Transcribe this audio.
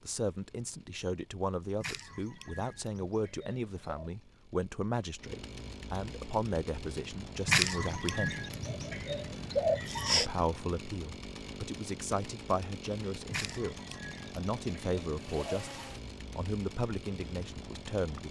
The servant instantly showed it to one of the others, who, without saying a word to any of the family, went to a magistrate, and, upon their deposition, Justine was apprehended. A powerful appeal, but it was excited by her generous interference, and not in favour of poor Justine, on whom the public indignation was turned with